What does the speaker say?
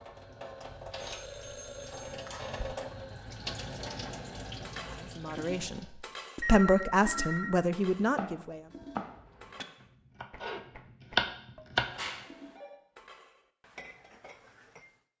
Moderation. Pembroke asked him whether he would not give way on.